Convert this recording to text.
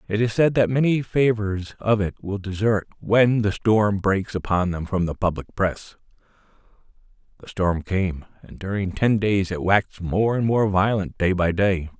It is said that many favors of it will desert when the storm breaks upon them from the public press. The storm came, and during 10 days it waxed more and more violent day by day.